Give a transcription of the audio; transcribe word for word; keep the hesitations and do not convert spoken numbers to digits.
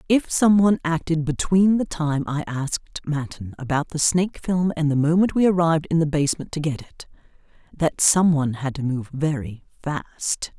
If someone acted between the time I asked Manton about the snake film and the moment we arrived in the basement to get it, that someone had to move very fast.